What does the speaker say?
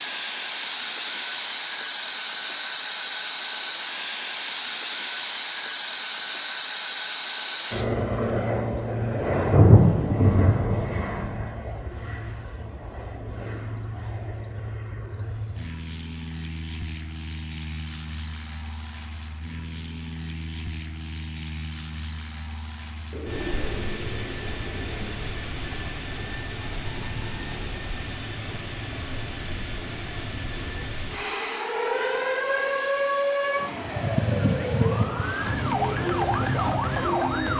(no speech)